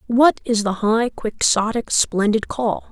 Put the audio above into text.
What is the high, quixotic, splendid call?